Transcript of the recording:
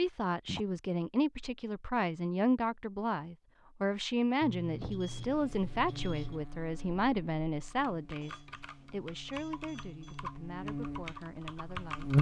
she thought she was getting any particular prize in young Dr. Blythe, or if she imagined that he was still as infatuated with her as he might have been in his salad days, it was surely their duty to put the matter before her in another light.